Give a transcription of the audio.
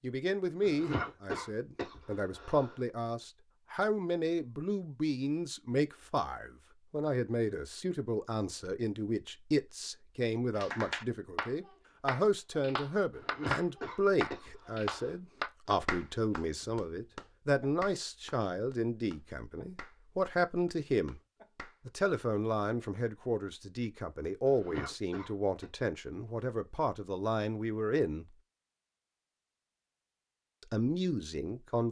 "You begin with me," I said, and I was promptly asked, "How many blue beans make 5? When I had made a suitable answer into which "its" came without much difficulty, our host turned to Herbert. "And Blake," I said, after he'd told me some of it, "that nice child in D Company, what happened to him?" The telephone line from headquarters to D Company always seemed to want attention, whatever part of the line we were in. Amusing